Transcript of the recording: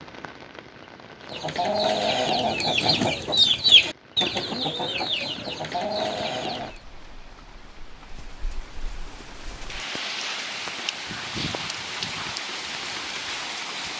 (no speech)